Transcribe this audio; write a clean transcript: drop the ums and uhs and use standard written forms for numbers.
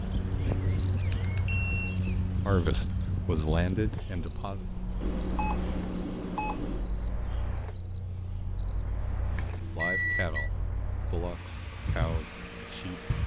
Harvest was landed and deposited. Live cattle, bullocks, cows, sheep,